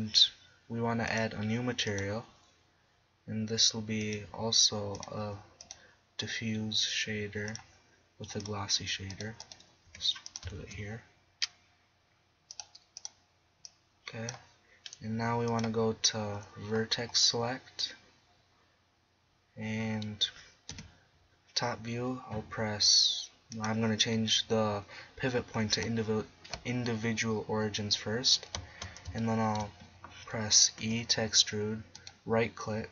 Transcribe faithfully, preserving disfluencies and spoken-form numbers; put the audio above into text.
we want to add a new material, and this will be also a diffuse shader with a glossy shader. Let's do it here. Okay, and now we want to go to vertex select, and top view, I'll press, I'm going to change the pivot point to individual individual origins first, and then I'll press E to extrude, right click,